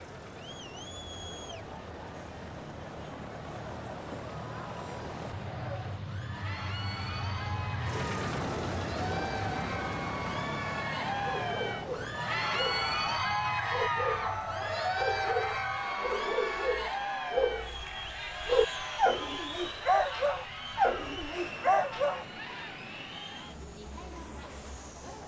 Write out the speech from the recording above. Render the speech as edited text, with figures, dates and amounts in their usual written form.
(no speech)